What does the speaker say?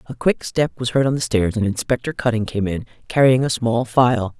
A quick step was heard on the stairs, and Inspector Cutting came in, carrying a small file.